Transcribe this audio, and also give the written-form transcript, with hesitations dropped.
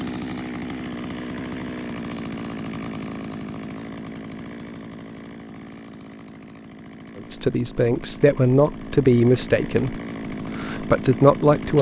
To these banks that were not to be mistaken, but did not like to